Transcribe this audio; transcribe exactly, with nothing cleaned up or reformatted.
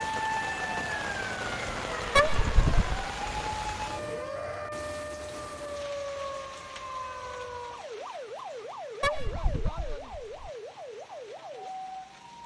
(no speech)